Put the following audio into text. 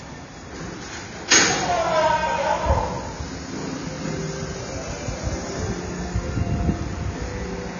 (no speech)